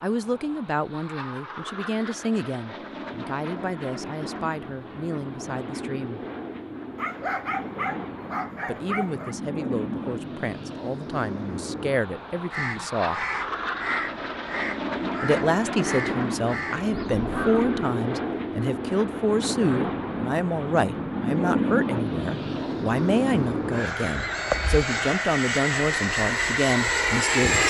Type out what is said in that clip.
I was looking about wonderingly when she began to sing again, and guided by this, I espied her kneeling beside the stream. But even with this heavy load, the horse pranced all the time and was scared at everything he saw. And at last he said to himself, "I have been 4 times and have killed 4 Sioux, and I am all right. I am not hurt anywhere. Why may I not go again?" So he jumped on the dun horse and charged again, and steered